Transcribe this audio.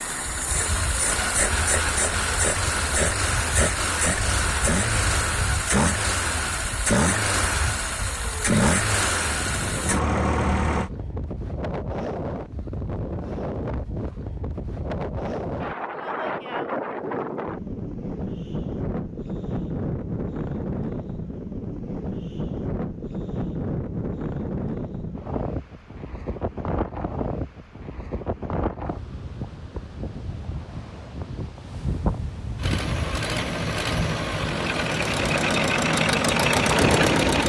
(no speech)